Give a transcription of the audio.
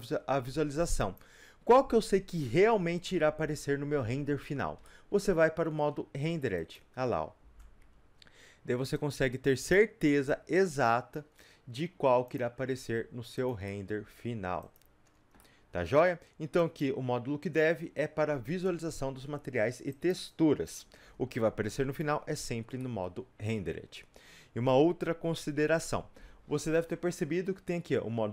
a visualização. Qual que eu sei que realmente irá aparecer no meu render final? Você vai para o modo Rendered, olha lá, ó. Daí você consegue ter certeza exata de qual que irá aparecer no seu render final. Tá joia? Então aqui o modo LookDev é para visualização dos materiais e texturas. O que vai aparecer no final é sempre no modo Rendered. E uma outra consideração. Você deve ter percebido que tem aqui ó, o modo